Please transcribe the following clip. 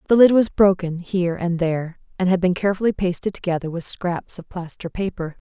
The lid was broken here and there, and had been carefully pasted together with scraps of plaster paper.